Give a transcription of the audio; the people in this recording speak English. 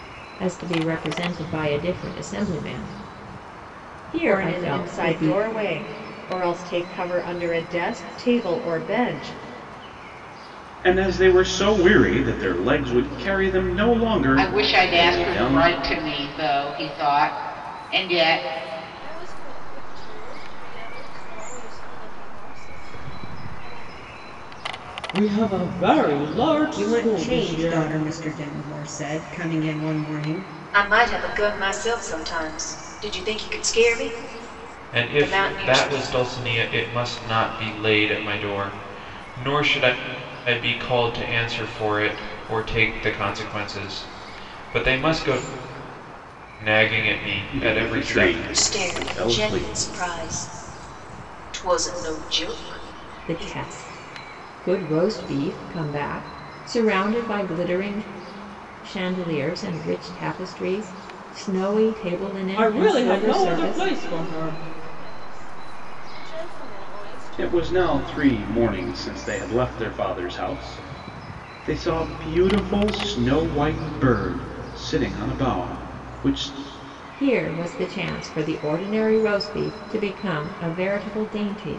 has to be represented by a different assemblyman. Here, or in an inside doorway, or else take cover under a desk, table, or bench. And as they were so weary that their legs would carry them no longer... I wish I'd asked her to run to me, though, he thought, and yet... We have a very large school. You wouldn't change, daughter, Mr. Denmore said, coming in one morning. I might have a gun myself sometimes. Did you think you could scare me? And if that was Dulcinea, it must not be laid at my door. Nor should I be called to answer for it or take the consequences. But they must go nagging at me at every step. You stared in genuine surprise. 'Twasn't no joke. The test. Good roast beef, come back, surrounded by glittering chandeliers and rich tapestries, snowy table linen. I really had no other place for her. It was now 3 mornings since they had left their father's house. They saw a beautiful snow-white bird sitting on a bough, which... Here was the chance for the ordinary roast beef to become a veritable dainty.